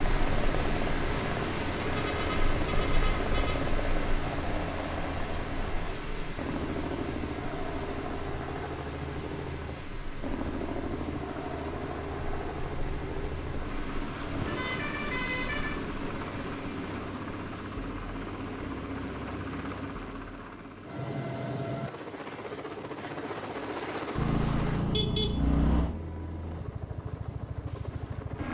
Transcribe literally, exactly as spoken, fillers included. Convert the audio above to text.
(no speech)